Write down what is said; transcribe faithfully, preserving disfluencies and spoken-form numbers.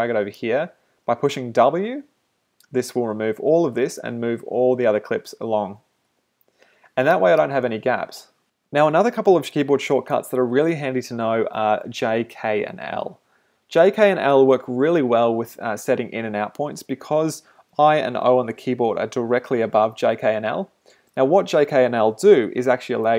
drag it over here. By pushing W, this will remove all of this and move all the other clips along. And that way I don't have any gaps. Now another couple of keyboard shortcuts that are really handy to know are J, K, and L. J, K, and L work really well with uh, setting in and out points because I and O on the keyboard are directly above J, K, and L. Now what J, K, and L do is actually allow